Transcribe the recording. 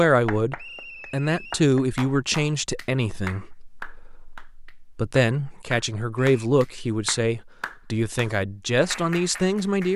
swear I would, and that too if you were changed to anything. But then, catching her grave look, he would say, "Do you think I'd jest on these things, my dear?"